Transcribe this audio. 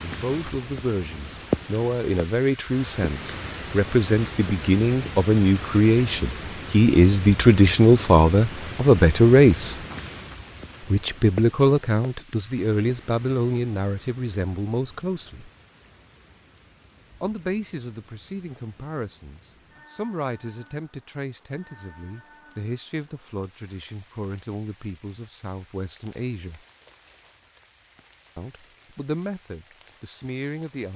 Both of the versions, Noah, in a very true sense, represents the beginning of a new creation. He is the traditional father of a better race. Which biblical account does the earliest Babylonian narrative resemble most closely? On the basis of the preceding comparisons, some writers attempt to trace tentatively the history of the flood tradition current among the peoples of southwestern Asia. But the method, the smearing of the